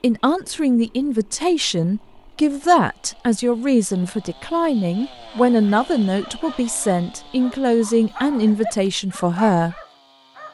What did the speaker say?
In answering the invitation, give that as your reason for declining when another note will be sent enclosing an invitation for her.